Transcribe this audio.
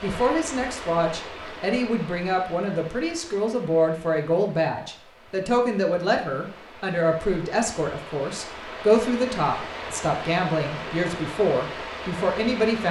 Before his next watch, Eddie would bring up one of the prettiest girls aboard for a gold badge, the token that would let her, under approved escort of course, go through the top and stop gambling years before anybody found